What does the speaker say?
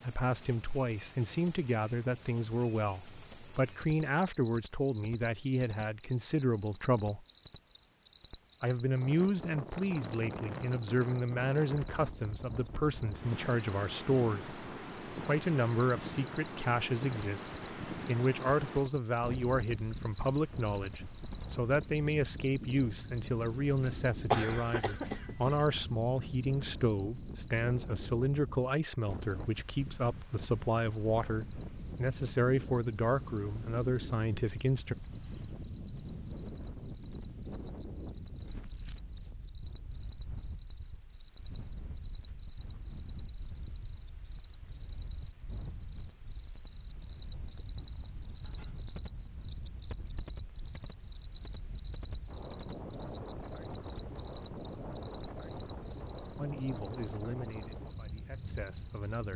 I passed him twice, and seemed to gather that things were well, but Crean afterwards told me that he had had considerable trouble. I have been amused and pleased lately in observing the manners and customs of the persons in charge of our stores. Quite a number of secret caches exist, in which articles of value are hidden from public knowledge, so that they may escape use until a real necessity arises. On our small heating stove stands a cylindrical ice melter which keeps up the supply of water necessary for the dark room and other scientific instruments. One evil is eliminated by the excess of another.